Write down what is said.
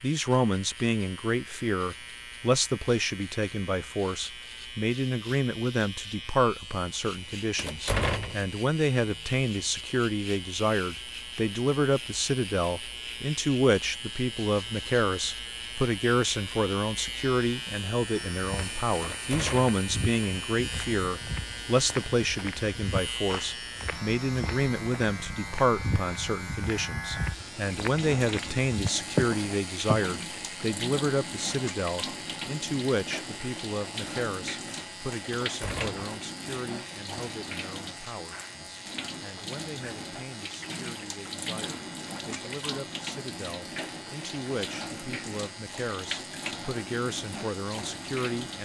These Romans, being in great fear, lest the place should be taken by force, made an agreement with them to depart upon certain conditions. And when they had obtained the security they desired, they delivered up the citadel, into which the people of Machaerus put a garrison for their own security, and held it in their own power. These Romans, being in great fear, lest the place should be taken by force, made an agreement with them to depart upon certain conditions. And when they had obtained the security they desired, they delivered up the citadel, into which the people of Machaerus put a garrison for their own security, and held it in their own power. And when they had obtained the security they desired, they delivered up the citadel, into which the people of Machaerus put a garrison for their own security,